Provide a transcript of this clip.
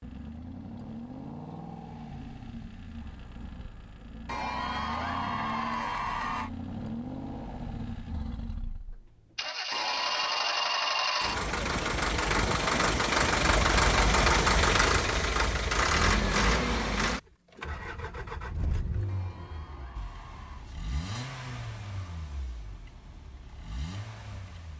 (no speech)